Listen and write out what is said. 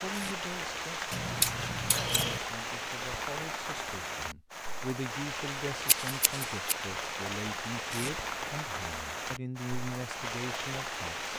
with the usual guesses and conjectures relating to it and how, but in the investigation of facts